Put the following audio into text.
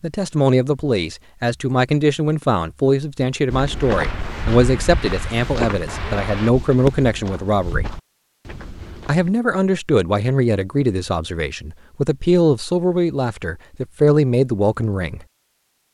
The testimony of the police as to my condition when found fully substantiated my story and was accepted as ample evidence that I had no criminal connection with the robbery. I have never understood why Henriette agreed to this observation with a peal of silvery laughter that fairly made the welkin ring.